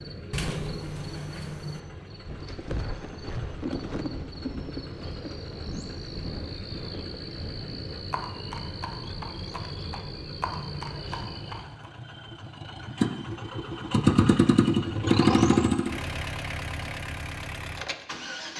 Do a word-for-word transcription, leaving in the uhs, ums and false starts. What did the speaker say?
(no speech)